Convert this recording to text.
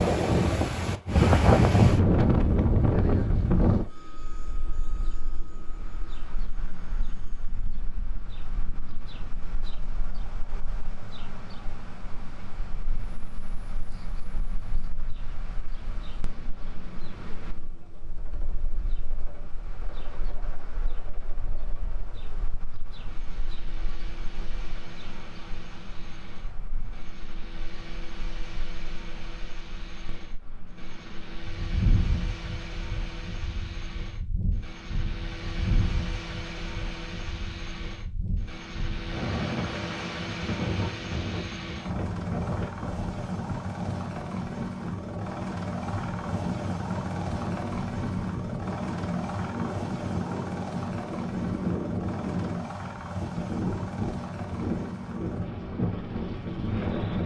(no speech)